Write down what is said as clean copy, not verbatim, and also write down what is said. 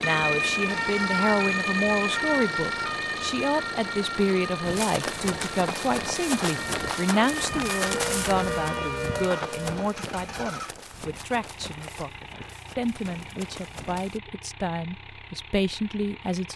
Now, if she had been the heroine of a moral storybook, she ought at this period of her life to have become quite simply renounced the world and gone about doing good in a mortified bonnet, with tracts in her pocket, sentiment which had bided its time as patiently as its